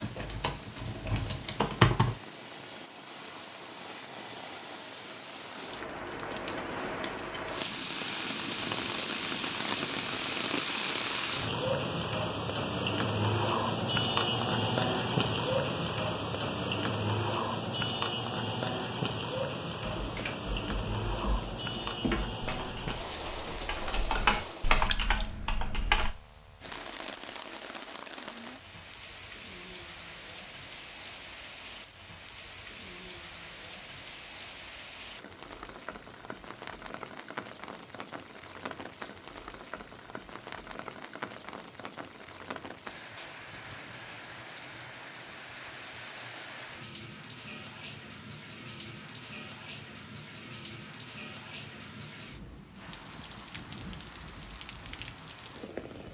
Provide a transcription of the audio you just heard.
(no speech)